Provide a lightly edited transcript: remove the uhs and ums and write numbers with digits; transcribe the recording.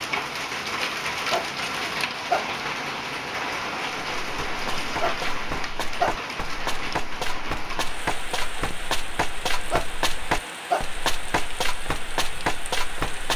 (no speech)